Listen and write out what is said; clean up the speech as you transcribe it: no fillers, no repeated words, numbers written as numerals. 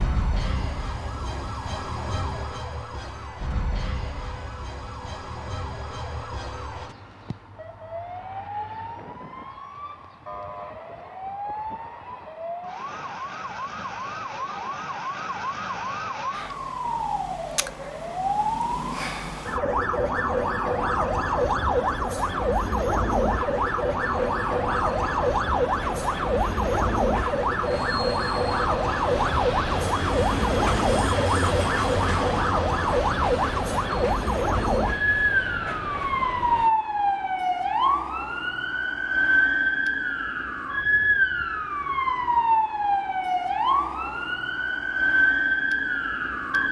(no speech)